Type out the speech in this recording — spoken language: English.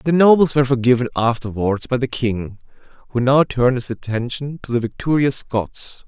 The nobles were forgiven afterwards by the king, who now turned his attention to the victorious Scots.